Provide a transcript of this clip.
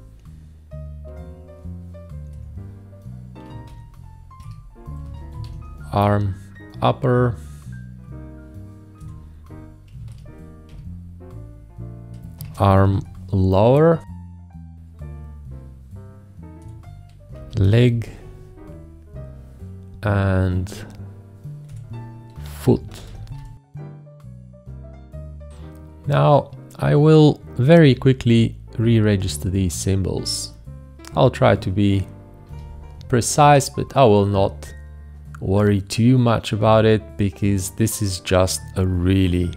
Arm upper. Arm lower. Leg. And foot. Now I will very quickly re-register these symbols. I'll try to be precise, but I will not worry too much about it because this is just a really